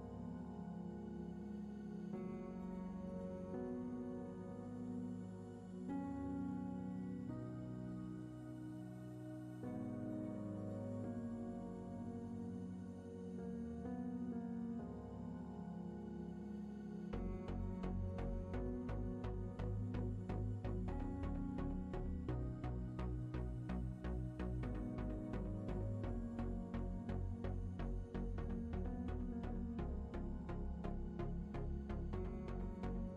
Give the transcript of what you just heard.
(no speech)